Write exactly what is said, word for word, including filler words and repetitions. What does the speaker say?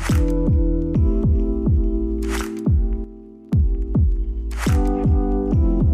(no speech)